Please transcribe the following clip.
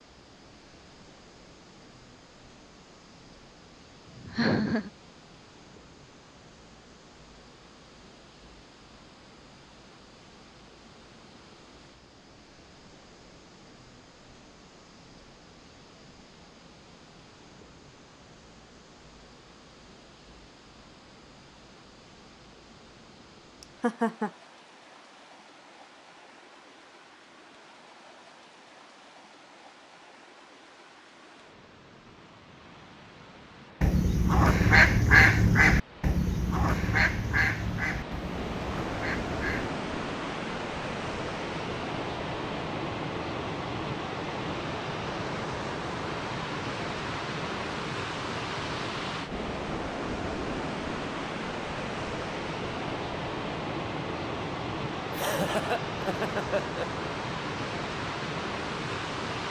(no speech)